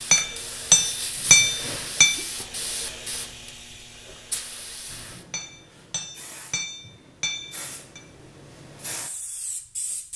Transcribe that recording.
(no speech)